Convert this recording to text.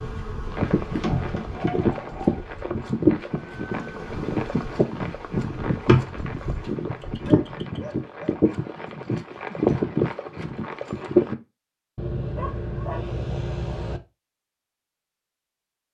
(no speech)